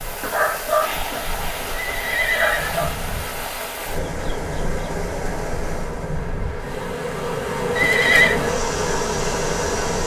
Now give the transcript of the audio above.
(no speech)